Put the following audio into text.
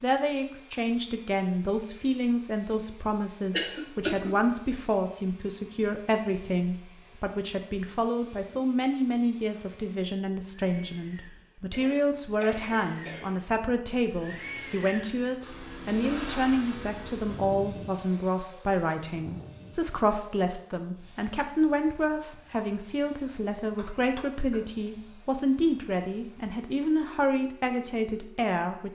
There they exchanged again those feelings and those promises which had once before seemed to secure everything, but which had been followed by so many years of division and estrangement. Materials were at hand, on a separate table; he went to it, and nearly turning his back to them all, was engrossed by writing. Mrs Croft left them, and Captain Wentworth, having sealed his letter with great rapidity, was indeed ready, and had even a hurried, agitated air, which